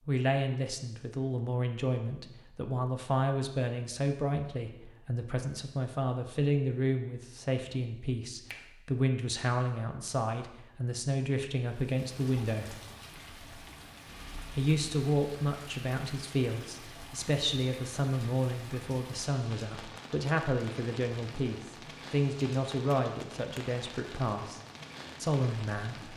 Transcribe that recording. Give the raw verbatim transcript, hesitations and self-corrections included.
We lay and listened with all the more enjoyment that while the fire was burning so brightly, and the presence of my father filling the room with safety and peace, the wind was howling outside and the snow drifting up against the window. He used to walk much about his fields, especially of a summer morning before the sun was up, but happily for the general peace, things did not arrive at such a desperate pass. Solemn man,